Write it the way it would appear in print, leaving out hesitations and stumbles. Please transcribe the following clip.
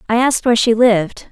I asked where she lived.